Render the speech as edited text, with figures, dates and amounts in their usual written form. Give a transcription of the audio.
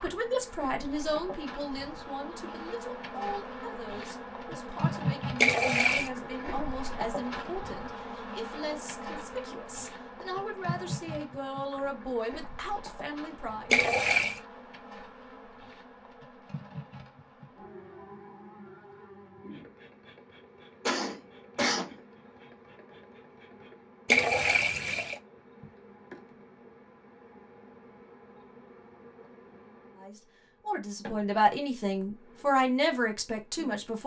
But with this pride in his own people, Linz wanted to belittle all others. His part in making history may have been almost as important, if less conspicuous, than I would rather see a girl or a boy without family pride. Or disappointed about anything, for I never expect too much before.